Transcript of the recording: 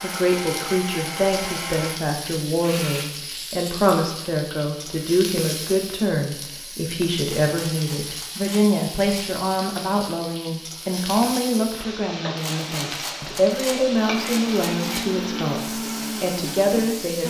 The grateful creature thanked his benefactor warmly and promised Ferko to do him a good turn if he should ever need it. Virginia placed her arm about Loreen and calmly looked her grandmother in the face. Every other mouse in the land to its thoughts, and together they had